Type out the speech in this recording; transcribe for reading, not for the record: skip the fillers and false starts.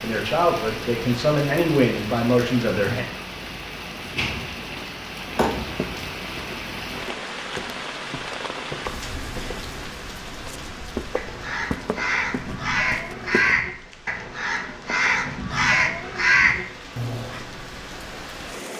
in their childhood, they can summon any winds by motions of their hand.